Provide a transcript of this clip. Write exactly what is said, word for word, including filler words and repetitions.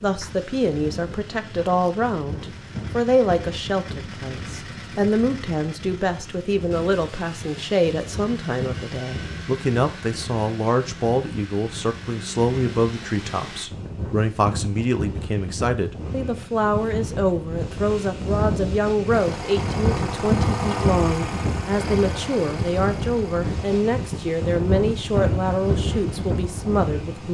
Thus the peonies are protected all round, for they like a sheltered place, and the moutans do best with even a little passing shade at some time of the day. Looking up, they saw a large bald eagle circling slowly above the treetops. Running Fox immediately became excited. The flower is over. It throws up rods of young growth, eighteen to twenty feet long. As they mature, they arch over, and next year their many short lateral shoots will be smothered with